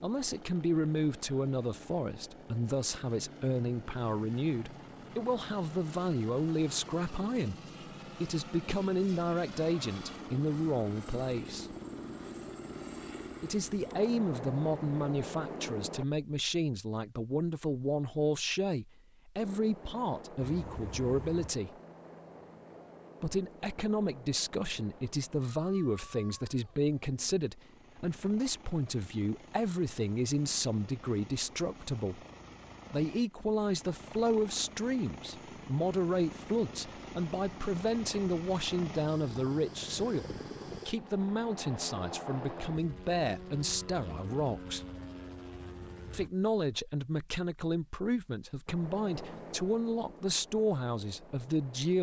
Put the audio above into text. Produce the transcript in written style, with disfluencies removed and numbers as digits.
Unless it can be removed to another forest and thus have its earning power renewed, it will have the value only of scrap iron. It has become an indirect agent in the wrong place. It is the aim of the modern manufacturers to make machines like the wonderful one-horse Shay, every part of equal durability. But in economic discussion, it is the value of things that is being considered, and from this point of view, everything is in some degree destructible. They equalize the flow of streams, moderate floods, and by preventing the washing down of the rich soil, keep the mountainsides from becoming bare and sterile rocks. Scientific knowledge and mechanical improvement have combined to unlock the storehouses of the